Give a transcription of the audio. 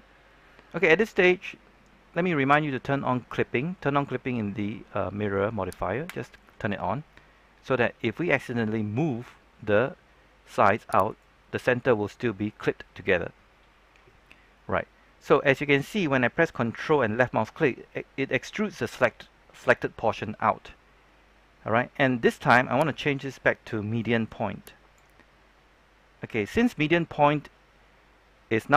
Okay, at this stage, let me remind you to turn on clipping. Turn on clipping in the mirror modifier. Just turn it on, so that if we accidentally move the sides out, the center will still be clipped together. Right. So as you can see, when I press Control and left mouse click, it extrudes the selected portion out. Alright, and this time I want to change this back to median point. Okay, since median point is now